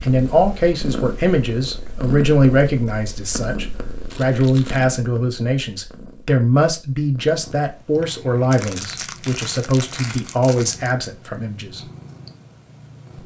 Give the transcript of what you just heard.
and in all cases where images, originally recognized as such, gradually pass into hallucinations, there must be just that force or liveliness, which is supposed to be always absent from images.